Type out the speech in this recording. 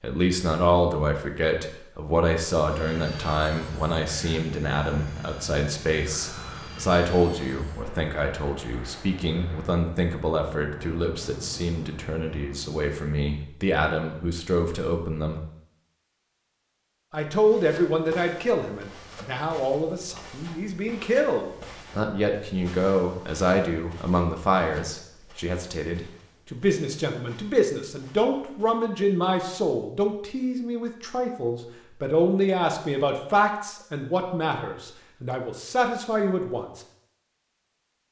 At least not all do I forget of what I saw during that time when I seemed an atom outside space. As I told you, or think I told you, speaking with unthinkable effort through lips that seemed eternities away from me, the atom who strove to open them. I told everyone that I'd kill him, and now all of a sudden he's being killed. Not yet can you go, as I do, among the fires. She hesitated. To business, gentlemen, to business, and don't rummage in my soul. Don't tease me with trifles, but only ask me about facts and what matters, and I will satisfy you at once.